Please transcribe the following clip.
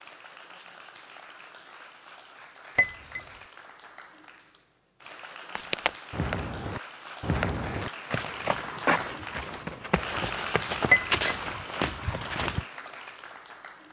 (no speech)